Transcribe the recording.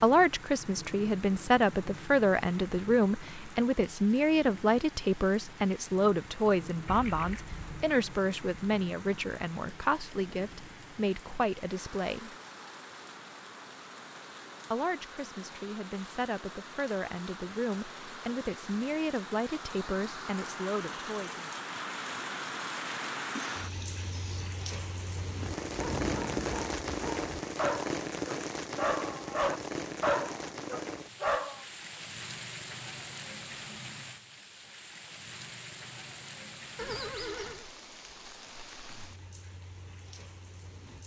A large Christmas tree had been set up at the further end of the room, and with its myriad of lighted tapers and its load of toys and bonbons, interspersed with many a richer and more costly gift, made quite a display. A large Christmas tree had been set up at the further end of the room, and with its myriad of lighted tapers and its load of toys